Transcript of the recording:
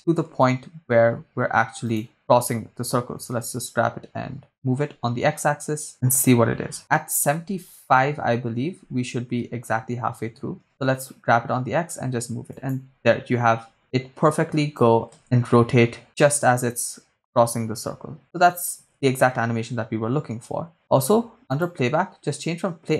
to the point where we're actually crossing the circle. So let's just grab it and move it on the x-axis and see what it is. At 75, I believe we should be exactly halfway through. So let's grab it on the x and just move it. And there you have it perfectly go and rotate just as it's crossing the circle. So that's the exact animation that we were looking for. Also, under playback, just change from play